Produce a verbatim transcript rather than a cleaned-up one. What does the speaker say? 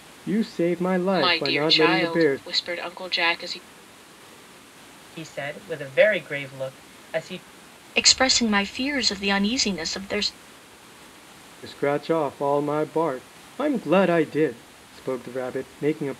You saved my life my by dear not child, letting the bears... whispered Uncle Jack as he... he said, with a very grave look, as he... expressing my fears of the uneasiness of their... to scratch off all my bark. I'm glad I did, spoke the rabbit, making a